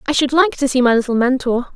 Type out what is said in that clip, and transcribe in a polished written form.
I should like to see my little mentor.